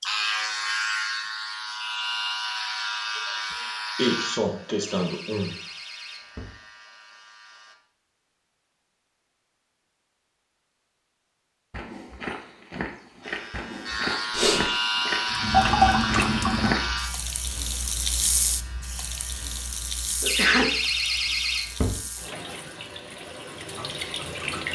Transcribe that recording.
E som testando.